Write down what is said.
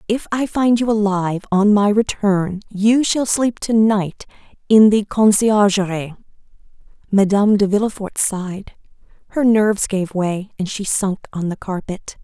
If I find you alive on my return, you shall sleep tonight in the conciergerie." Madame de Villefort sighed. Her nerves gave way, and she sunk on the carpet.